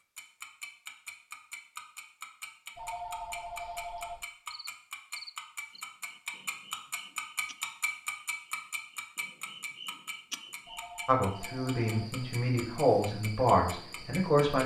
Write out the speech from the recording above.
Toggle through the intermediate holes in the bars and the corresponding